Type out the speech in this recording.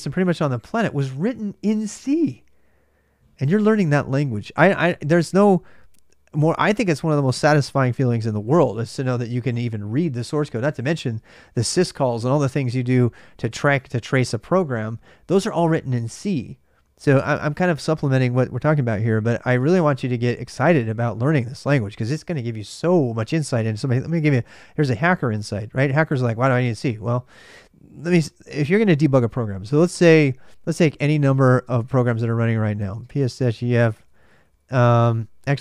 and pretty much on the planet was written in C. And you're learning that language. There's no more. I think it's one of the most satisfying feelings in the world is to know that you can even read the source code, not to mention the syscalls and all the things you do to trace a program. Those are all written in C. So I'm kind of supplementing what we're talking about here, but I really want you to get excited about learning this language because it's going to give you so much insight into somebody. Let me give you, here's a hacker insight, right? Hackers are like, why do I need C? Well, if you're going to debug a program, so let's take any number of programs that are running right now, PS-EF,